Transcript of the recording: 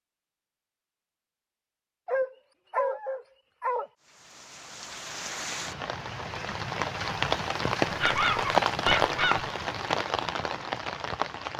(no speech)